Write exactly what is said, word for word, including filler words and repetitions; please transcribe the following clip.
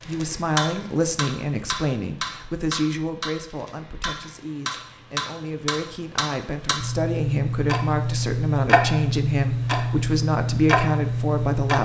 He was smiling, listening, and explaining, with his usual graceful, unpretentious ease, and only a very keen eye bent on studying him could have marked a certain amount of change in him which was not to be accounted for by the lapse of time.